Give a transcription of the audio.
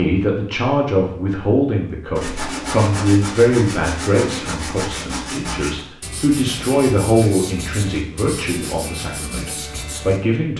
that the charge of withholding the coat comes with very bad grace from Protestant teachers who destroy the whole intrinsic virtue of the sacrament by giving